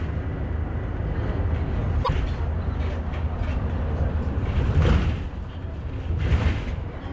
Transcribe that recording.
(no speech)